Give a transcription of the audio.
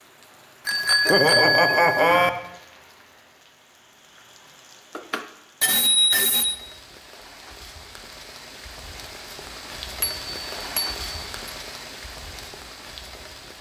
(no speech)